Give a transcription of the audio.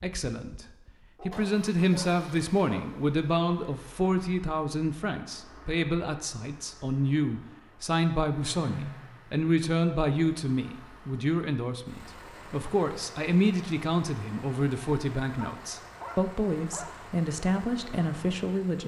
Excellent. He presented himself this morning with a bond of 40,000 francs, payable at sight on you, signed by Busoni, and returned by you to me, with your endorsement. Of course, I immediately counted him over the 40 banknotes. Both beliefs and established an official religion.